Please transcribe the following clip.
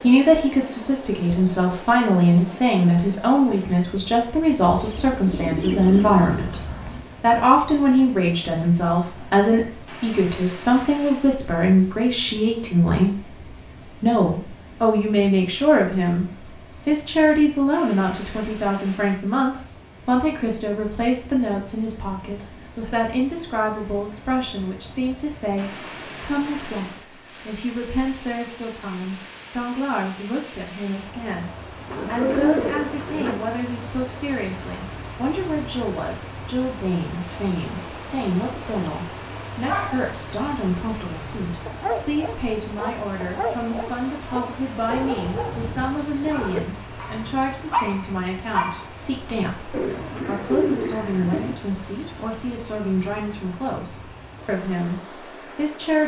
He knew that he could sophisticate himself finally into saying that his own weakness was just the result of circumstances and environment. That often when he raged at himself, as an egotist, something would whisper ingratiatingly, "No. Oh, you may make sure of him. His charities alone amount to 20,000 francs a month." Monte Cristo replaced the notes in his pocket with that indescribable expression which seemed to say, "Come, reflect. If you repent, there is still time." Danglars looked at him askance, as though to ascertain whether he spoke seriously. Wonder where Jill was. Jill Sane, what the devil? Neck hurts, darned uncomfortable seat. Please pay to my order, from the fund deposited by me, the sum of 1 million, and charge the same to my account. Seat damp. Are clothes absorbing wetness from seat, or seat absorbing dryness from clothes? Of him. His charity